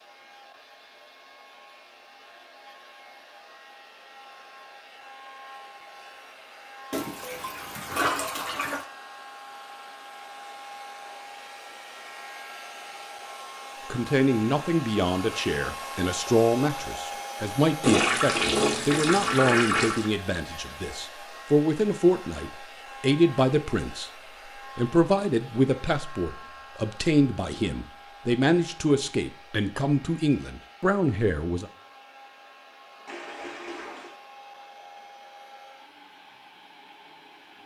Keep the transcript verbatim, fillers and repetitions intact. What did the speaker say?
Containing nothing beyond a chair and a straw mattress. As might be expected, they were not long in taking advantage of this, for within a fortnight, aided by the prince, and provided with a passport obtained by him, they managed to escape and come to England. Brown hair was